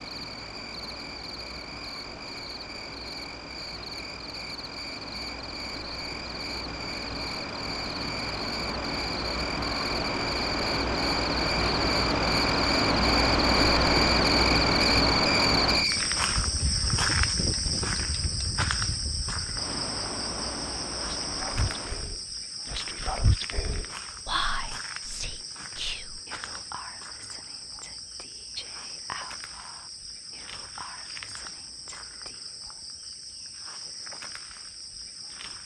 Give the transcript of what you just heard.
(no speech)